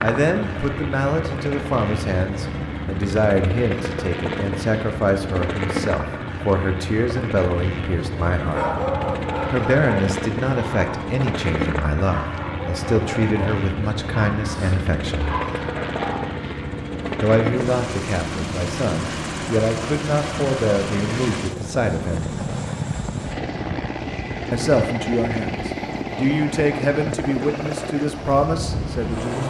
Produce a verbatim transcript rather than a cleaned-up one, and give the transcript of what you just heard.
I then put the mallet into the farmer's hands and desired him to take it and sacrifice her himself, for her tears and bellowing pierced my heart. Her barrenness did not affect any change in my love. I still treated her with much kindness and affection. Though I knew not the captive, my son, yet I could not forbear being moved at the sight of him. Myself into your hands. Do you take heaven to be witness to this promise? Said the Jew.